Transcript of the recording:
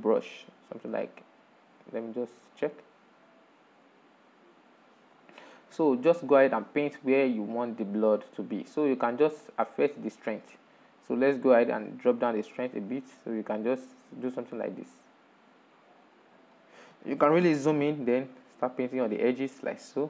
brush, something like, let me just check. So just go ahead and paint where you want the blood to be. So you can just affect the strength. So let's go ahead and drop down the strength a bit, so you can just do something like this. You can really zoom in, then start painting on the edges like so.